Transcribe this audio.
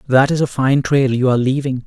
That is a fine trail you are leaving.